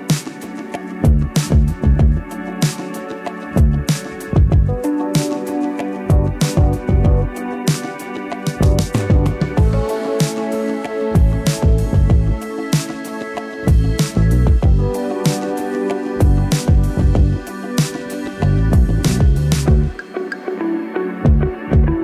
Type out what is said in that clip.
(no speech)